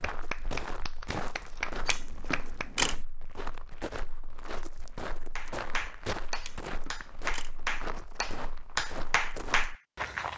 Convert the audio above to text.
(no speech)